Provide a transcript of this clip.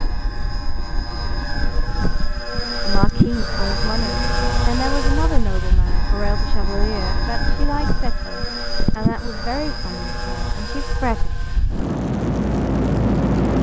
The Marquis told money. Then there was another nobleman, or else a chevalier, that she liked better, and that was very fond of her, and she fretted.